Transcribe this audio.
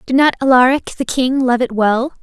Do not Alaric the king love it well?